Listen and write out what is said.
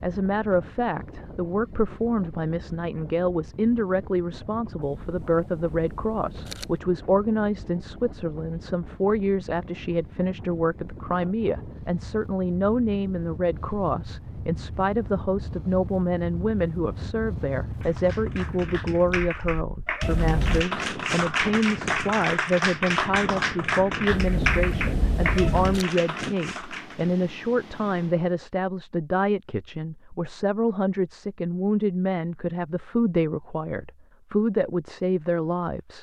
As a matter of fact, the work performed by Miss Nightingale was indirectly responsible for the birth of the Red Cross, which was organized in Switzerland some 4 years after she had finished her work at the Crimea, and certainly no name in the Red Cross, in spite of the host of noble men and women who have served there, has ever equaled the glory of her own, her master's, and obtained the supplies that had been tied up through faulty administration and through army red tape. And in a short time they had established a diet kitchen where several hundred sick and wounded men could have the food they required, food that would save their lives.